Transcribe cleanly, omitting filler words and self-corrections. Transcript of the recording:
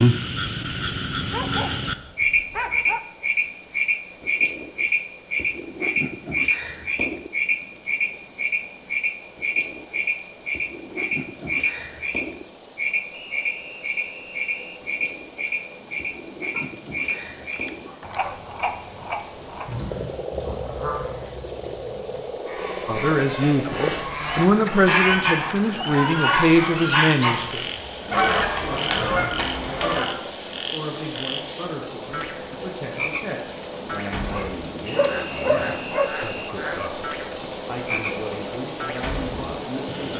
Mm. Father as usual, and when the president had finished reading a page of his manuscript, or a big white butterfly for tete-a-tete. Said the quick gossip. I can enjoy a drink without any boss listening